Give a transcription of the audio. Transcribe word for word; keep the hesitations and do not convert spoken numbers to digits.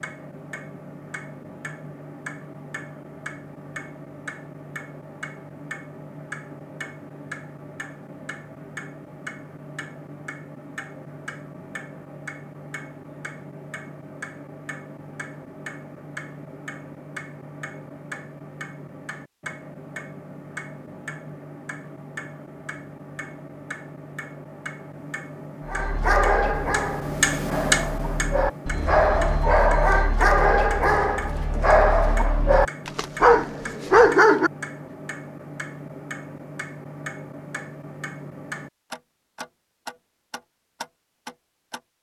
(no speech)